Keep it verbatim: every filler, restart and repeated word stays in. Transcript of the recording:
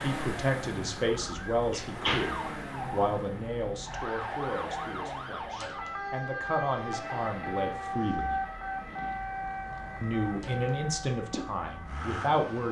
He protected his face as well as he could, while the nails tore furrows through his flesh, and the cut on his arm bled freely. Knew in an instant of time, without word